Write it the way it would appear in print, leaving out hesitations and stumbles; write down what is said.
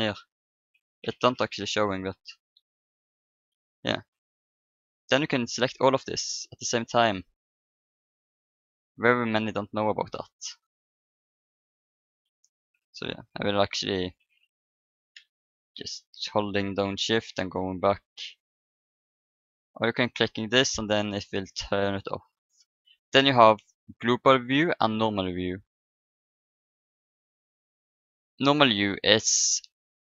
Here, it don't actually showing, but yeah. Then you can select all of this at the same time. Very many don't know about that. So yeah, I will actually just holding down shift and going back. Or you can clicking this and then it will turn it off. Then you have global view and normal view. Normal view is